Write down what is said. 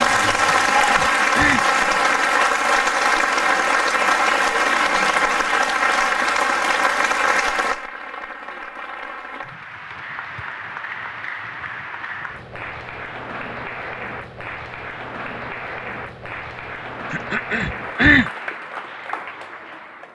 (no speech)